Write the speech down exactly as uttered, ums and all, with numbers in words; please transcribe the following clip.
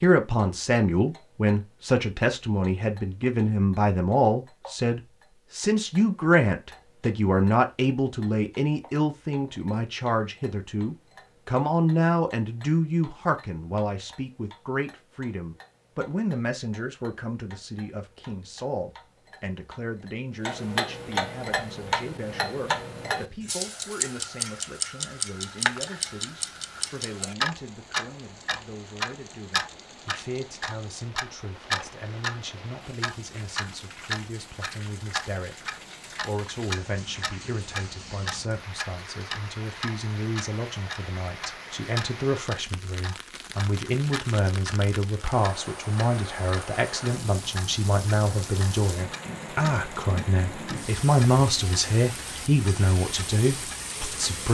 Hereupon Samuel, when such a testimony had been given him by them all, said, Since you grant that you are not able to lay any ill thing to my charge hitherto, come on now, and do you hearken while I speak with great freedom. But when the messengers were come to the city of King Saul, and declared the dangers in which the inhabitants of Jabesh were, the people were in the same affliction as those in the other cities, for they lamented the calamity of those related to them. He feared to tell the simple truth lest Emmeline should not believe his innocence of previous plotting with Miss Derrick, or at all events should be irritated by the circumstances into refusing Louisa lodging for the night. She entered the refreshment room, and with inward murmurs made a repast which reminded her of the excellent luncheon she might now have been enjoying. "Ah," cried Ned, "if my master was here, he would know what to do. Pots of